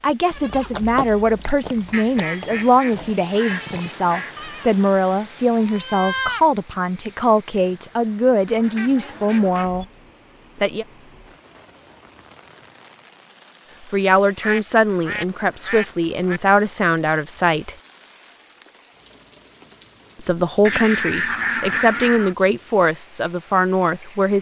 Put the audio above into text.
I guess it doesn't matter what a person's name is as long as he behaves himself, said Marilla, feeling herself called upon to inculcate a good and useful moral. For Yowler turned suddenly and crept swiftly and without a sound out of sight of the whole country, excepting in the great forests of the far north, where his